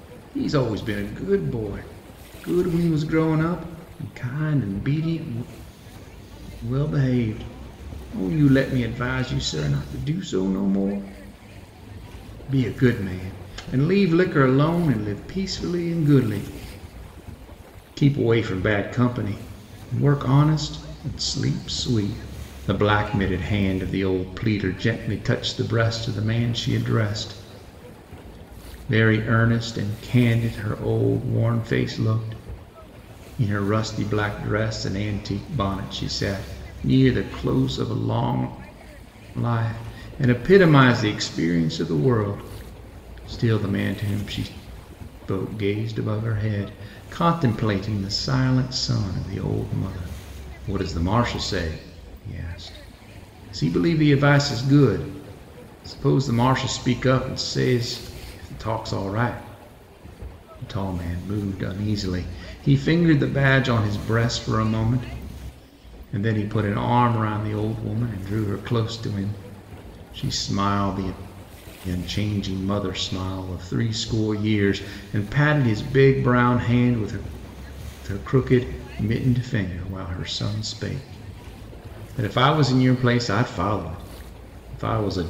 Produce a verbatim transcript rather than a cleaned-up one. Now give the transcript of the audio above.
He's always been a good boy. Good when he was growing up, and kind and obedient and well behaved. Oh, you let me advise you, sir, not to do so no more. Be a good man, and leave liquor alone and live peacefully and goodly. Keep away from bad company, and work honest and sleep sweet. The black-mitted hand of the old pleader gently touched the breast of the man she addressed. Very earnest and candid her old, worn face looked. In her rusty black dress and antique bonnet she sat, near the close of a long life, and epitomized the experience of the world. Still the man to whom she spoke gazed above her head, contemplating the silent son of the old mother. "What does the marshal say?" he asked. "Does he believe the advice is good? Suppose the marshal speak up and says if the talk's all right." The tall man moved uneasily. He fingered the badge on his breast for a moment, and then he put an arm around the old woman and drew her close to him. She smiled the unchanging mother smile of three score years and patted his big brown hand with her, with her crooked, mittened finger while her son spake. "That if I was in your place, I'd follow it. If I was a